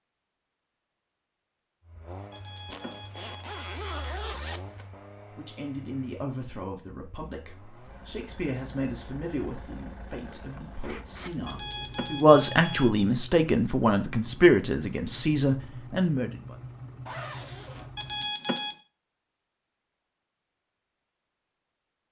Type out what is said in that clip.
which ended in the overthrow of the Republic. Shakespeare has made us familiar with the fate of the poet Cinna, who was actually mistaken for one of the conspirators against Caesar and murdered by